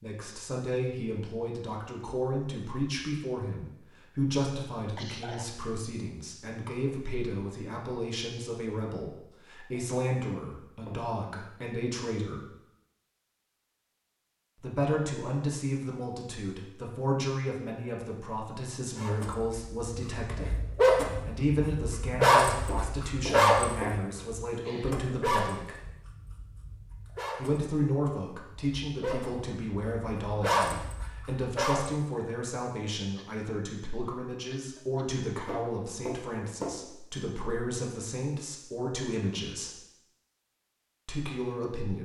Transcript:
Next Sunday, he employed Dr. Koren to preach before him, who justified the king's proceedings and gave Peto the appellations of a rebel, a slanderer, a dog, and a traitor. The better to undeceive the multitude, the forgery of many of the prophetess's miracles was detected, and even the scandalous prostitution of her manners was laid open to the public. He went through Norfolk, teaching the people to beware of idolatry, and of trusting for their salvation either to pilgrimages or to the cowl of St. Francis, to the prayers of the saints or to images. Particular opinion.